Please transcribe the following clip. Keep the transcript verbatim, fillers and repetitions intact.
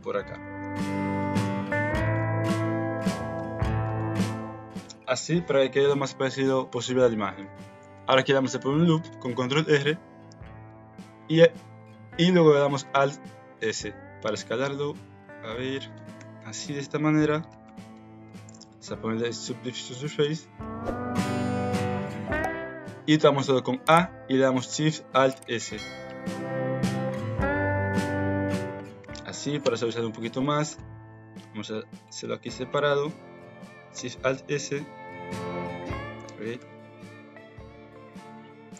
por acá. Así para que quede lo más parecido posible a la imagen. Ahora aquí damos a poner un loop con control R y, y luego le damos alt S para escalarlo. A ver, así de esta manera. Vamos a ponerle Subdivision Surface y tomamos todo con A y le damos Shift Alt S. Así para suavizar un poquito más. Vamos a hacerlo aquí separado. Shift Alt S. Okay.